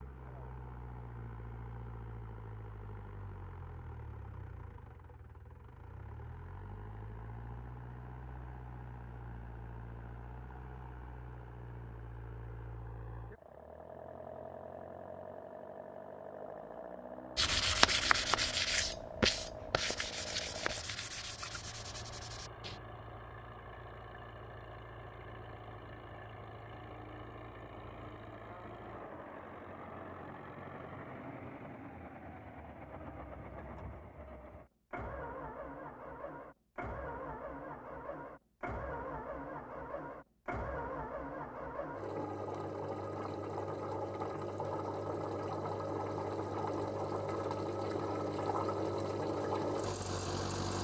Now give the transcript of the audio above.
(no speech)